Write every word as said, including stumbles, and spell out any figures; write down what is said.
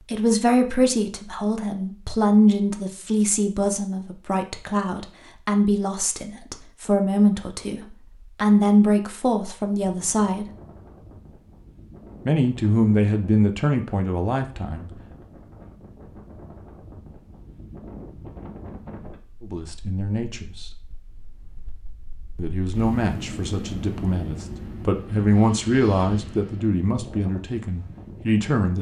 It was very pretty to behold him plunge into the fleecy bosom of a bright cloud and be lost in it for a moment or two, and then break forth from the other side. Many to whom they had been the turning point of a lifetime, noblest in their natures, that he was no match for such a diplomatist. But having once realized that the duty must be undertaken, he determined that